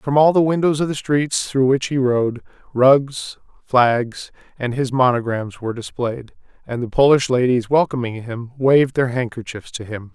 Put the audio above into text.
From all the windows of the streets through which he rode, rugs, flags, and his monograms were displayed, and the Polish ladies welcoming him waved their handkerchiefs to him.